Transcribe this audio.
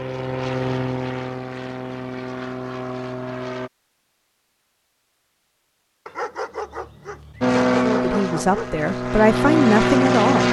He was up there, but I find nothing at all.